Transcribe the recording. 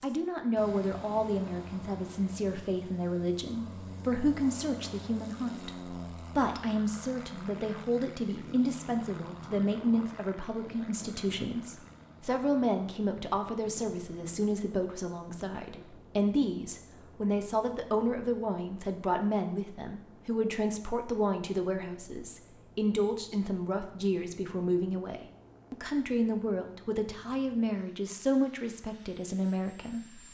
I do not know whether all the Americans have a sincere faith in their religion, for who can search the human heart? But I am certain that they hold it to be indispensable to the maintenance of Republican institutions. Several men came up to offer their services as soon as the boat was alongside, and these, when they saw that the owner of the wines had brought men with them, who would transport the wine to the warehouses, indulged in some rough jeers before moving away. No country in the world with a tie of marriage is so much respected as in America.